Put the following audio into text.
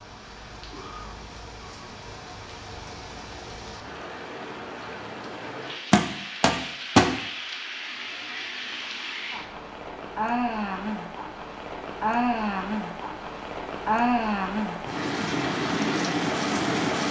Amen.